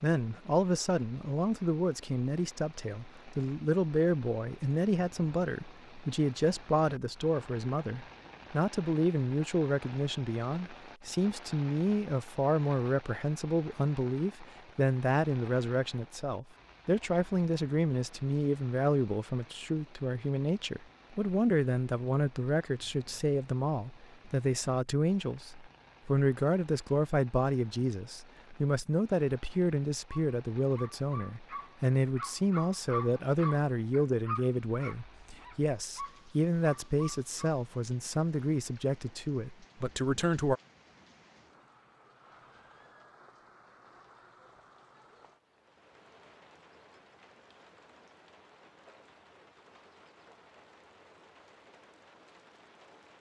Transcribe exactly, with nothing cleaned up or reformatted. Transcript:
Then, all of a sudden, along through the woods came Nettie Stubtail, the little bear boy, and Nettie had some butter, which he had just bought at the store for his mother. Not to believe in mutual recognition beyond seems to me a far more reprehensible unbelief than that in the resurrection itself. Their trifling disagreement is to me even valuable from its truth to our human nature. What wonder then that one of the records should say of them all, that they saw two angels? For in regard of this glorified body of Jesus, we must note that it appeared and disappeared at the will of its owner, and it would seem also that other matter yielded and gave it way. Yes, even that space itself was in some degree subjected to it. But to return to our